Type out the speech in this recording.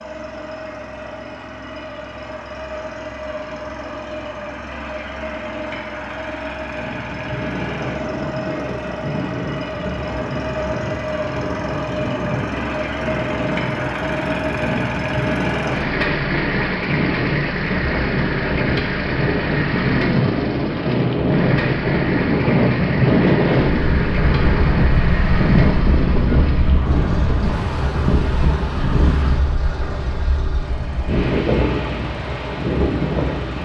(no speech)